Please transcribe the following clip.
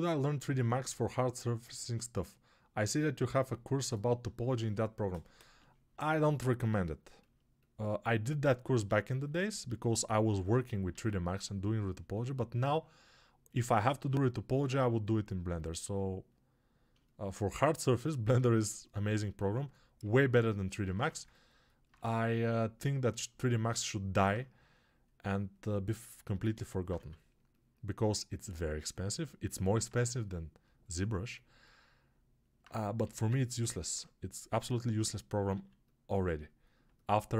I learned 3D Max for hard surfacing stuff. I see that you have a course about topology in that program. I don't recommend it. I did that course back in the days because I was working with 3D Max and doing retopology, but now if I have to do retopology, I would do it in Blender. So for hard surface, Blender is an amazing program, way better than 3D Max. I think that 3D Max should die and be completely forgotten because it's very expensive. It's more expensive than ZBrush. But for me, it's useless. It's absolutely useless program already. After